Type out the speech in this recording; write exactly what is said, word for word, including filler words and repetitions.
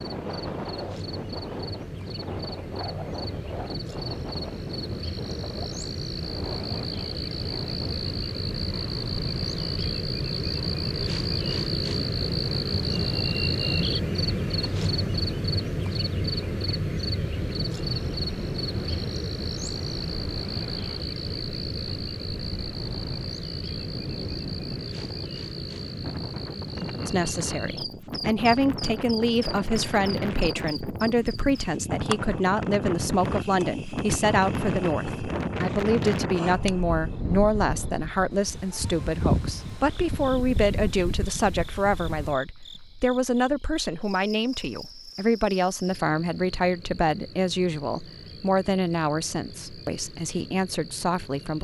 Necessary, and having taken leave of his friend and patron, under the pretense that he could not live in the smoke of London, he set out for the north. I believed it to be nothing more nor less than a heartless and stupid hoax. But before we bid adieu to the subject forever, my lord, there was another person whom I named to you. Everybody else in the farm had retired to bed, as usual, more than an hour since, as he answered softly from